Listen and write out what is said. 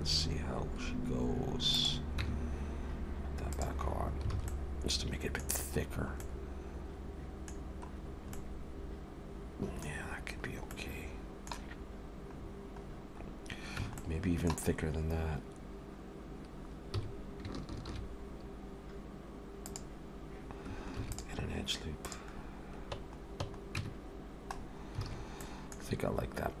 Let's see how she goes. Put that back on, just to make it a bit thicker. Yeah, that could be okay. Maybe even thicker than that. And an edge loop. I think I like that